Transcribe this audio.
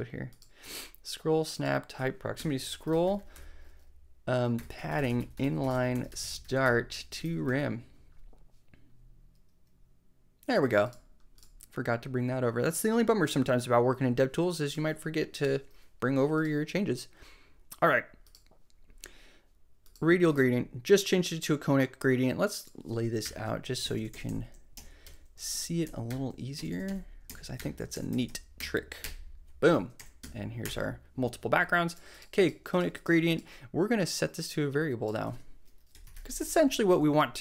here. Scroll, snap, type proximity, scroll, padding, inline, start to rim. There we go. Forgot to bring that over. That's the only bummer sometimes about working in DevTools is you might forget to bring over your changes. All right. Radial gradient, just changed it to a conic gradient. Let's lay this out just so you can see it a little easier because I think that's a neat trick. Boom. And here's our multiple backgrounds. Okay, conic gradient. We're going to set this to a variable now because essentially what we want